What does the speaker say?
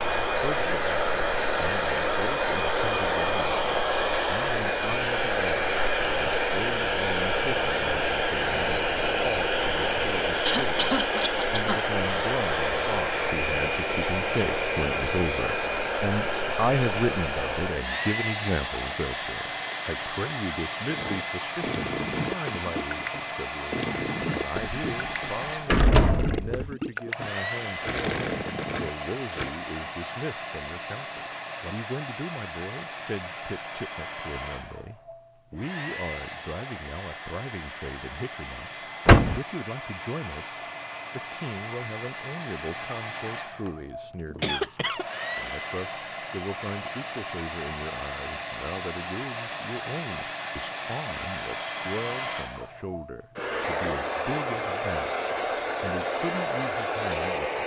First of all, and the first and the second and the last, and in honor of the Lord, there are necessities of the matter ought to be told with truth, and like my brother ought to have to keep him faith when it was over. And I have written about it and given examples elsewhere. I pray you dismiss these suspicions from your mind, my youth, said the Lord, as I hear, far on record, never to give my hand to woman. So Rosie is dismissed from your council. What are you going to do, my boy? Said Tip Chipmunk to him one day. We are driving now a thriving trade in hickory nuts, and if you would like to join us, the king will have an amiable consort truly, sneered Rosie. And I trust it will find equal favor in your eyes, now that it is your own. His arm was swelled from the shoulder to be as big as a bat, and he couldn't use his hand with the